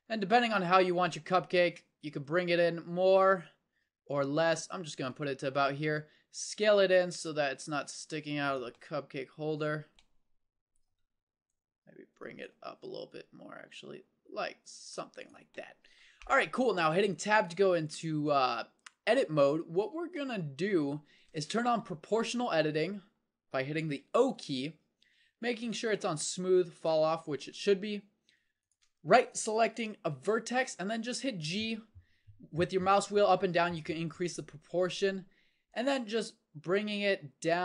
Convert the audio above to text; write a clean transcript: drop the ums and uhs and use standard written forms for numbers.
And depending on how you want your cupcake, you can bring it in more or less. I'm just going to put it to about here. Scale it in so that it's not sticking out of the cupcake holder. Maybe bring it up a little bit more, actually, like something like that. All right, cool. Now hitting tab to go into edit mode, what we're going to do is turn on proportional editing by hitting the O key, making sure it's on smooth fall off, which it should be. Right selecting a vertex and then just hit G with your mouse wheel up and down. You can increase the proportion and then just bringing it down